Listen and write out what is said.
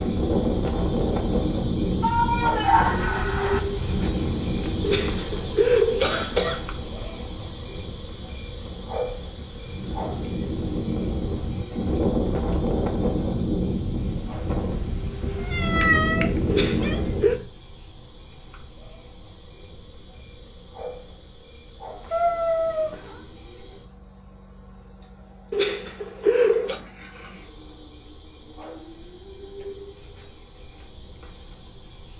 (no speech)